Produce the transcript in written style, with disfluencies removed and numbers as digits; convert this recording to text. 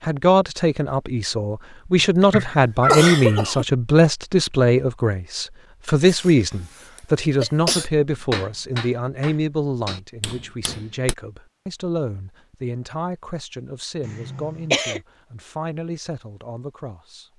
Had God taken up Esau, we should not have had by any means such a blessed display of grace, for this reason, that he does not appear before us in the unamiable light in which we see Jacob. Christ alone, the entire question of sin was gone into and finally settled on the cross.